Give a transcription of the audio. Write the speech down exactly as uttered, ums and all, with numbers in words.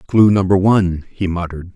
Clue number one, he muttered.